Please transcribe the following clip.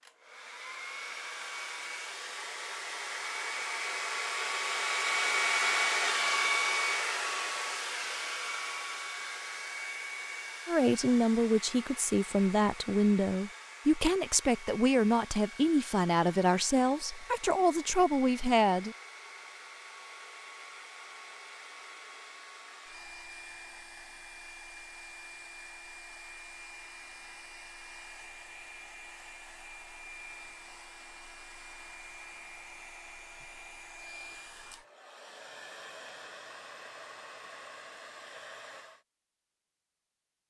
A number which he could see from that window. You can't expect that we are not to have any fun out of it ourselves, after all the trouble we've had.